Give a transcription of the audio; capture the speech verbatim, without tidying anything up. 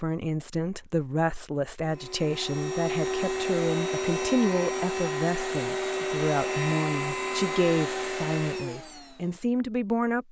for an instant the restless agitation that had kept her in a continual effervescence throughout the morning. She gazed silently, and seemed to be borne up